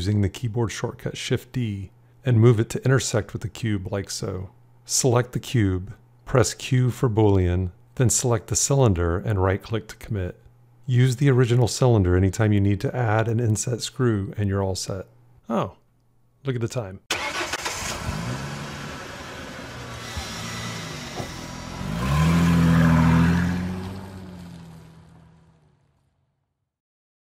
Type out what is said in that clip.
using the keyboard shortcut Shift-D and move it to intersect with the cube like so. Select the cube, press Q for Boolean, then select the cylinder and right-click to commit. Use the original cylinder anytime you need to add an inset screw and you're all set. Oh, look at the time.